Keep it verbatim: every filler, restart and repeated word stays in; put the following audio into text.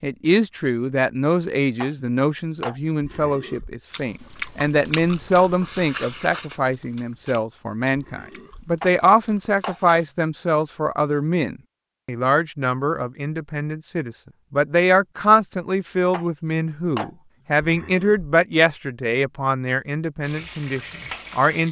It is true that in those ages the notions of human fellowship is faint, and that men seldom think of sacrificing themselves for mankind. But they often sacrifice themselves for other men, a large number of independent citizens. But they are constantly filled with men who, having entered but yesterday upon their independent condition, are in